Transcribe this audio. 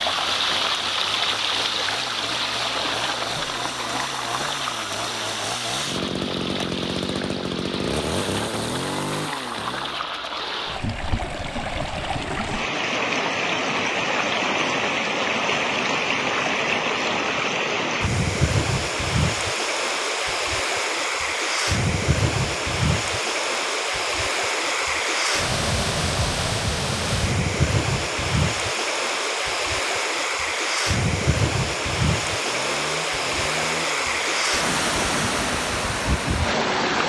(no speech)